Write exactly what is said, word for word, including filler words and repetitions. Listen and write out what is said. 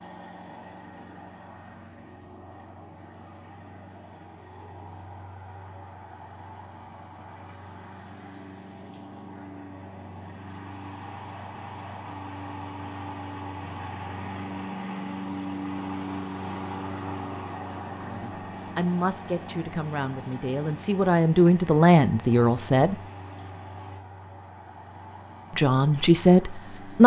I must get you to come round with me, Dale, and see what I am doing to the land, the Earl said. John, she said,